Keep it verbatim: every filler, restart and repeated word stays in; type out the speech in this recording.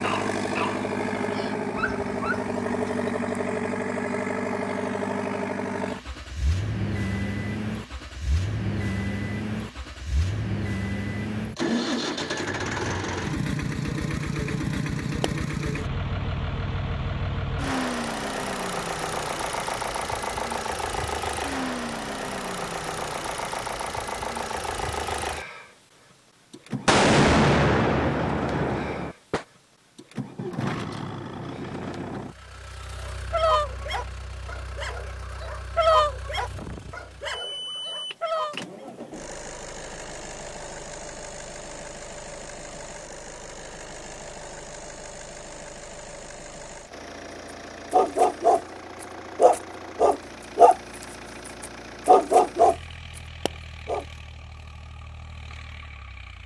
(no speech)